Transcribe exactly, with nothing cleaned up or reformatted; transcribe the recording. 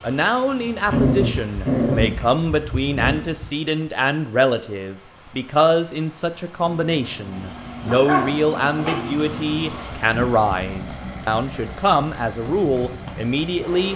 A noun in apposition may come between antecedent and relative, because in such a combination, no real ambiguity can arise. A noun should come, as a rule, immediately